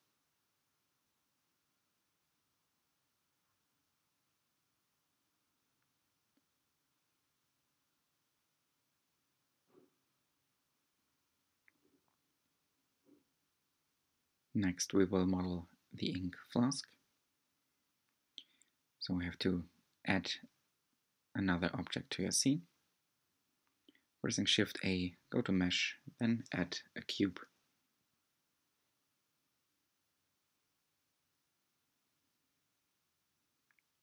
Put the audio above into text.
Next, we will model the ink flask. So we have to add another object to your scene. Pressing Shift A, go to Mesh, then add a cube.